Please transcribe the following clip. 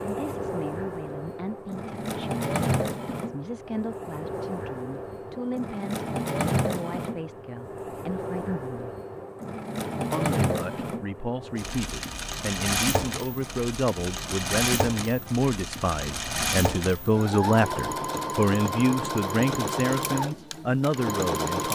This is Mary Whalen and Peter. As Mrs. Kendall clasped in gloom, 2 limp hands held the white-faced girl and a frightened woman. Only much, repulse repeated, an indecent overthrow doubled would render them yet more despised, and to their foes of laughter. For in view stood rank of Saracens, another road in